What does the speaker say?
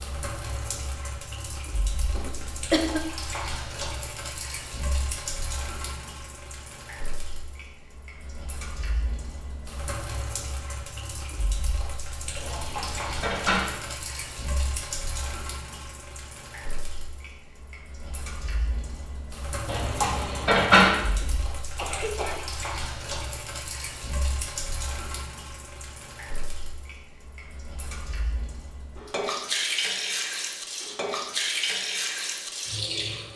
(no speech)